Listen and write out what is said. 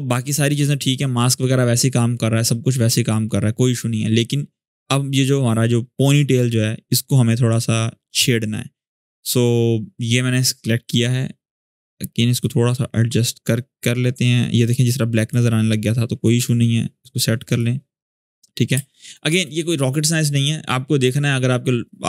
बाकी सारी चीज़ें ठीक है, मास्क वगैरह वैसे ही काम कर रहा है, सब कुछ वैसे ही काम कर रहा है, कोई इशू नहीं है। लेकिन अब ये जो हमारा जो पोनी टेल जो है इसको हमें थोड़ा सा छेड़ना है। सो ये मैंने सिलेक्ट किया है, लेकिन इसको थोड़ा सा एडजस्ट कर लेते हैं। ये देखें जिस तरह ब्लैक नज़र आने लग गया था, तो कोई इशू नहीं है, इसको सेट कर लें, ठीक है। अगेन ये कोई रॉकेट साइंस नहीं है, आपको देखना है। अगर